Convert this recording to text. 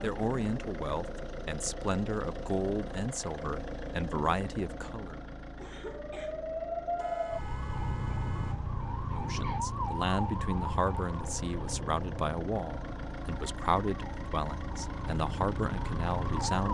Their oriental wealth and splendor of gold and silver and variety of color. Oceans, the land between the harbor and the sea was surrounded by a wall and was crowded with dwellings, and the harbor and canal resounded